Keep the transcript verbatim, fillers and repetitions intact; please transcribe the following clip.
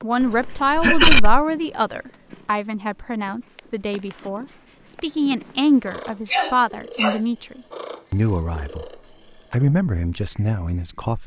One reptile will devour the other," Ivan had pronounced the day before, speaking in anger of his father and Dmitry. New arrival. I remember him just now in his coffin.